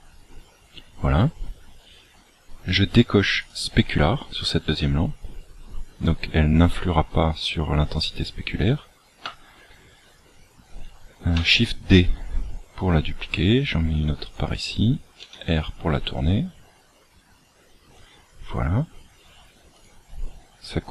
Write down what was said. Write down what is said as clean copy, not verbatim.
Voilà. Je décoche spécular sur cette deuxième lampe. Donc elle n'influera pas sur l'intensité spéculaire. Shift D pour la dupliquer, j'en mets une autre par ici. R pour la tourner. Voilà.